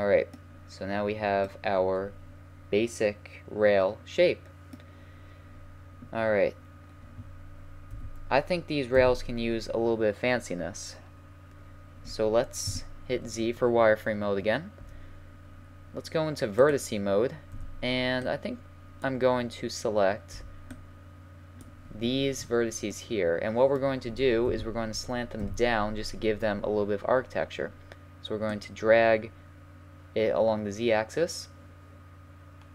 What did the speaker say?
Alright, so now we have our basic rail shape. Alright, I think these rails can use a little bit of fanciness. So let's hit Z for wireframe mode again. Let's go into vertice mode, and I think I'm going to select these vertices here, and what we're going to do is we're going to slant them down just to give them a little bit of architecture. So we're going to drag it along the Z-axis,